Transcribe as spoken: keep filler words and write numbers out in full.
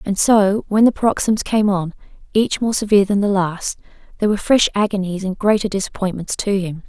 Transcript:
And so, when the paroxysms came on, each more severe than the last, there were fresh agonies and greater disappointments to him.